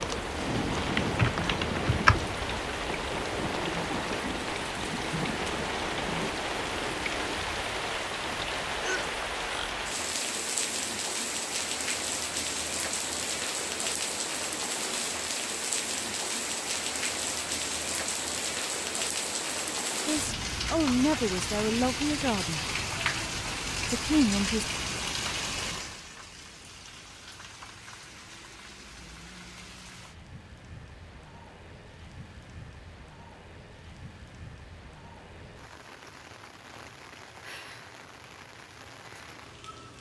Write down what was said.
Oh, never was there a lovelier garden. The king and his...